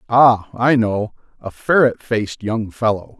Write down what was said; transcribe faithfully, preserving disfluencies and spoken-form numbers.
Ah, I know, a ferret-faced young fellow.